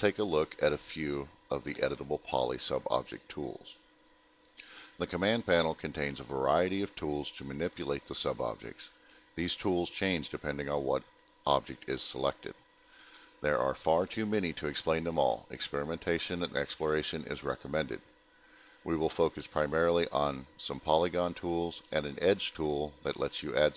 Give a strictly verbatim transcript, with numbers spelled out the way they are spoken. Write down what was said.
take a look at a few of the editable Poly sub-object tools. The command panel contains a variety of tools to manipulate the sub-objects. These tools change depending on what object is selected. There are far too many to explain them all. Experimentation and exploration is recommended. We will focus primarily on some polygon tools and an edge tool that lets you add